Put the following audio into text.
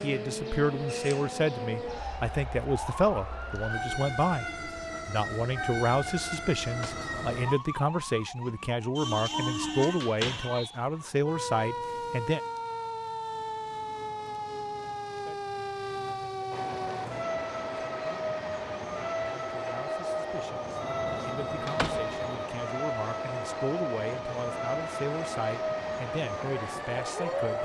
He had disappeared when the sailor said to me, "I think that was the fellow, the one that just went by." Not wanting to arouse his suspicions, I ended the conversation with a casual remark and then strolled away until I was out of the sailor's sight, and then... hurried as fast as I could